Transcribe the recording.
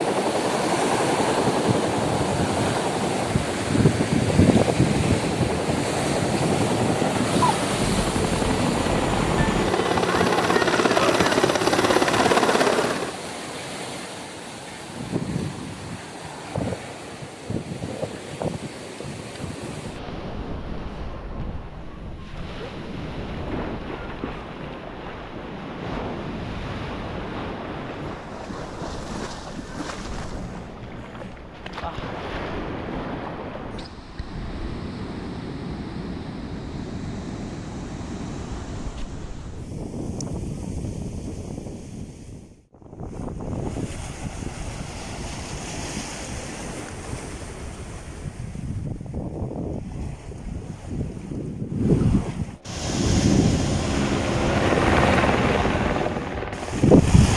(no speech)